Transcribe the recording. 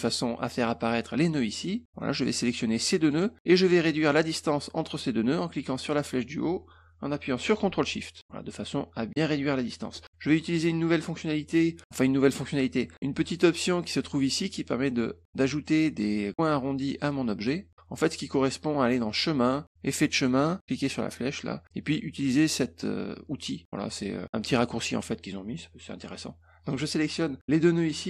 façon à faire apparaître les nœuds ici. Voilà, je vais sélectionner ces deux nœuds, et je vais réduire la distance entre ces deux nœuds en cliquant sur la flèche du haut, en appuyant sur CTRL-SHIFT, voilà, de façon à bien réduire la distance. Je vais utiliser une petite option qui se trouve ici, qui permet d'ajouter des points arrondis à mon objet. En fait, ce qui correspond à aller dans chemin, effet de chemin, cliquer sur la flèche là, et puis utiliser cet outil. Voilà, c'est un petit raccourci en fait qu'ils ont mis, c'est intéressant. Donc je sélectionne les deux nœuds ici,